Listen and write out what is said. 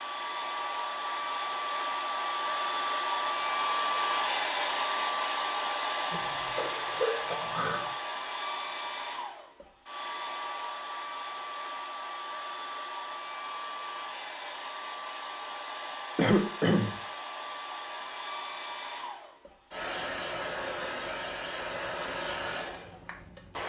(no speech)